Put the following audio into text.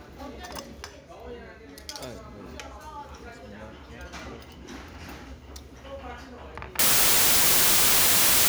(no speech)